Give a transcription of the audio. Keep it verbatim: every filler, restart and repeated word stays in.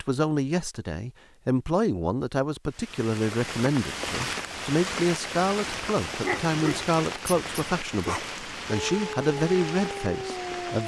'twas only yesterday, employing one that I was particularly recommended for, to make me a scarlet cloak at the time when scarlet cloaks were fashionable, and she had a very red face, a